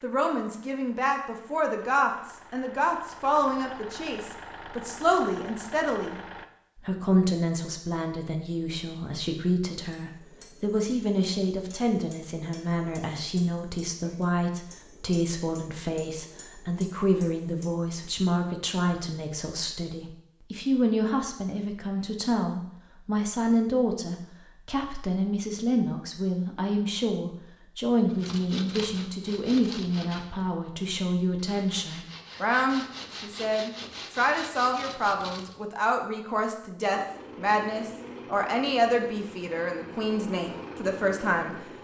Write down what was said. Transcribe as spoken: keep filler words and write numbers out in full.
the Romans giving back before the Goths, and the Goths following up the chase, but slowly and steadily. Her countenance was blander than usual as she greeted her. There was even a shade of tenderness in her manner as she noticed the white, tear-swollen face and the quiver in the voice which Margaret tried to make so steady. "If you and your husband ever come to town, my son and daughter, Captain and Missus Lennox, will, I am sure, join with me in wishing to do anything in our power to show you attention." "Brown," she said, "try to solve your problems without recourse to death, madness, or any other beefeater in the Queen's name for the first time.